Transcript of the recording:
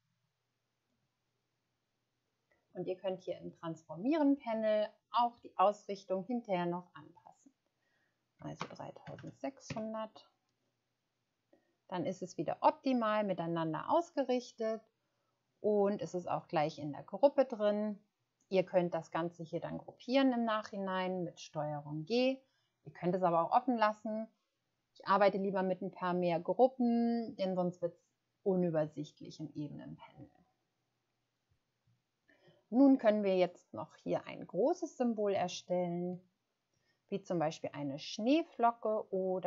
Und ihr könnt hier im Transformieren-Panel auch die Ausrichtung hinterher noch anpassen. Also 3600. Dann ist es wieder optimal miteinander ausgerichtet und es ist auch gleich in der Gruppe drin. Ihr könnt das Ganze hier dann gruppieren im Nachhinein mit STRG. Ihr könnt es aber auch offen lassen. Ich arbeite lieber mit ein paar mehr Gruppen, denn sonst wird es unübersichtlich im Ebenenpanel. Nun können wir jetzt noch hier ein großes Symbol erstellen, wie zum Beispiel eine Schneeflocke oder